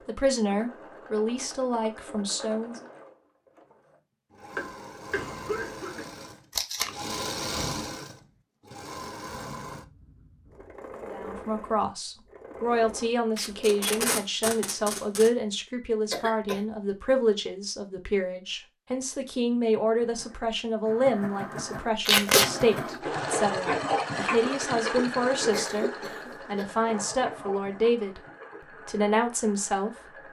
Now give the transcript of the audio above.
The prisoner, released alike from stove. Down from a cross. Royalty on this occasion had shown itself a good and scrupulous guardian of the privileges of the peerage. Hence the king may order the suppression of a limb like the suppression of the state, etc. A hideous husband for her sister, and a fine step for Lord David. To denounce himself,